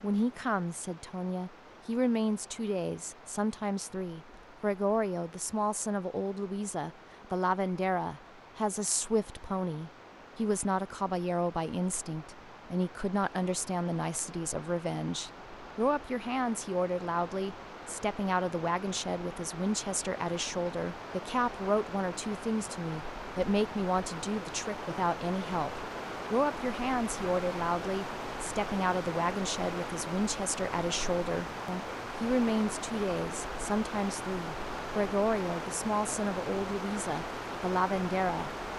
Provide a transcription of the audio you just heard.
"When he comes," said Tonia, "he remains 2 days, sometimes 3. Gregorio, the small son of old Luisa, the lavandera, has a swift pony. He was not a caballero by instinct, and he could not understand the niceties of revenge. Throw up your hands," he ordered loudly, stepping out of the wagon shed with his Winchester at his shoulder. "The Cap wrote 1 or 2 things to me that make me want to do the trick without any help." "Throw up your hands," he ordered loudly, stepping out of the wagon shed with his Winchester at his shoulder. "He remains 2 days, sometimes 3. Gregorio, the small son of old Luisa, the lavandera,